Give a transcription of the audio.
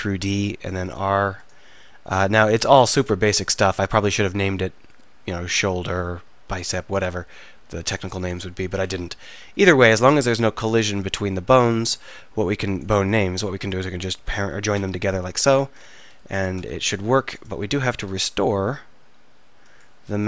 through D, and then R. Now it's all super basic stuff. I probably should have named it, you know, shoulder, bicep, whatever the technical names would be, but I didn't. Either way, as long as there's no collision between the bones, bone names, what we can do is we can just parent or join them together like so, and it should work. But we do have to restore the